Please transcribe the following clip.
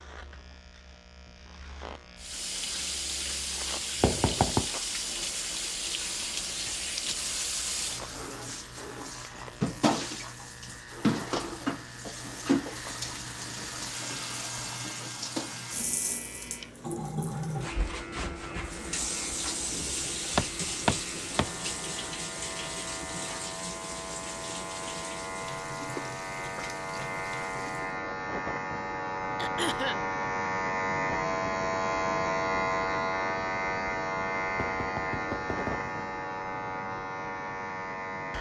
(no speech)